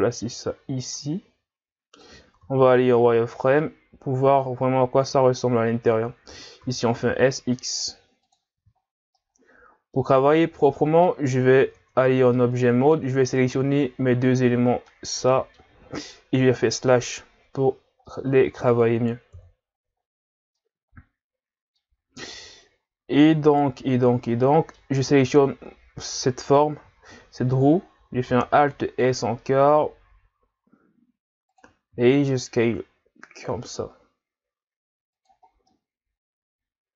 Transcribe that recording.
placer ça ici. On va aller au wireframe pour voir vraiment à quoi ça ressemble à l'intérieur. Ici on fait un SX. Pour travailler proprement, je vais aller en objet mode, je vais sélectionner mes deux éléments, ça, et je vais faire slash pour les travailler mieux. Et donc, je sélectionne cette forme, cette roue, je fais un Alt S encore, et je scale comme ça.